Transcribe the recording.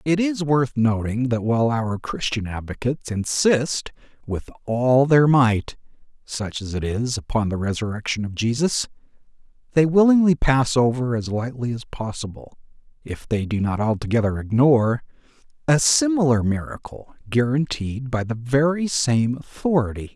It is worth noting that while our Christian advocates insist with all their might, such as it is, upon the resurrection of Jesus, they willingly pass over as lightly as possible, if they do not altogether ignore, a similar miracle guaranteed by the very same authority